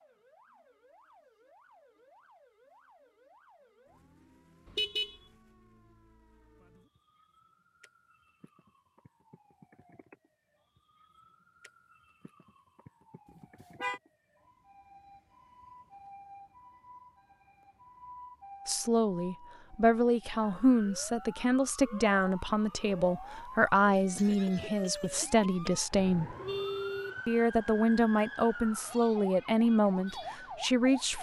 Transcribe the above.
Slowly, Beverly Calhoun set the candlestick down upon the table, her eyes meeting his with steady disdain. Fear that the window might open slowly at any moment, she reached